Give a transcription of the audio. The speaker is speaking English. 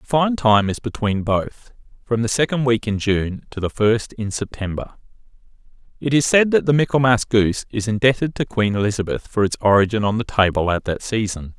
Find time is between both, from the second week in June to the first in September. It is said that the Michaelmas goose is indebted to Queen Elizabeth for its origin on the table at that season.